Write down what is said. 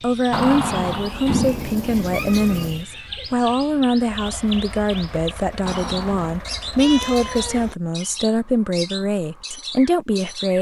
Over at one side were homes of pink and white anemones, while all around the house and in the garden beds that dotted the lawn, many colored chrysanthemums stood up in brave array. And don't be afraid.